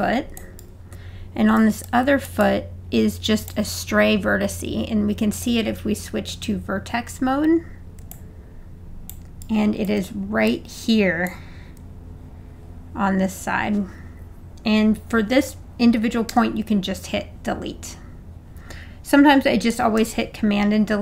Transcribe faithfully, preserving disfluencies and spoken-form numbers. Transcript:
foot, and on this other foot is just a stray vertice, and we can see it if we switch to vertex mode, and it is right here on this side. And for this individual point, you can just hit delete. Sometimes I just always hit command and delete